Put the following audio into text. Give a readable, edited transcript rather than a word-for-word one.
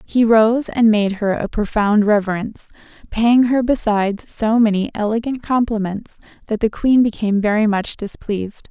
He rose and made her a profound reverence, paying her besides so many elegant compliments that the queen became very much displeased.